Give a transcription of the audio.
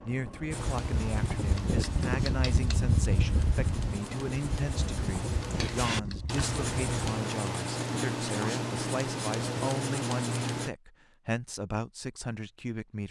Near 3 o'clock in the afternoon, this agonizing sensation affected me to an intense degree. Yawns dislocated my jaws. Surface area of a slice of ice only 1 meter thick, hence about 600 cubic meters.